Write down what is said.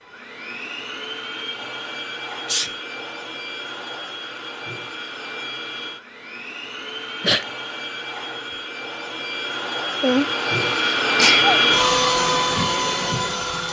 (no speech)